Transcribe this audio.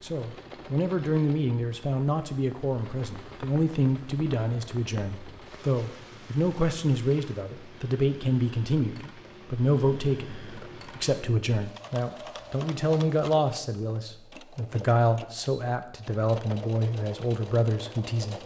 So, whenever during the meeting there is found not to be a quorum present, the only thing to be done is to adjourn. Though, if no question is raised about it, the debate can be continued, but no vote taken, except to adjourn. Now, don't you tell him we got lost, said Willis, with the guile so apt to develop in a boy who has older brothers who tease him.